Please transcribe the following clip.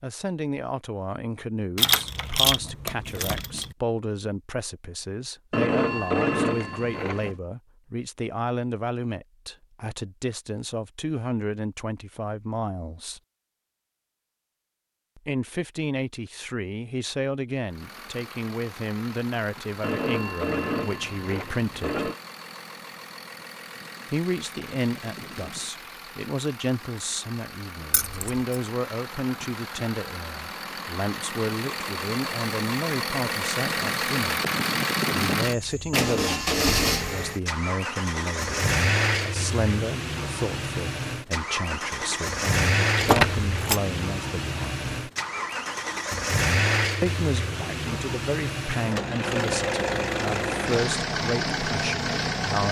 Ascending the Ottawa in canoes, past cataracts, boulders and precipices, they at last, with great labour, reached the island of Allumette, at a distance of 225 miles. In 1583 he sailed again, taking with him the narrative of Ingram, which he reprinted. He reached the inn at dusk. It was a gentle summer evening. The windows were open to the tender air. Lamps were lit within, and a merry party sat at dinner. And there, sitting on the lamp, was the American lady, slender, thoughtful, enchantress, with eyes dark and flowing as the wine. Taken us back into the very pang and felicity of our first great passion, our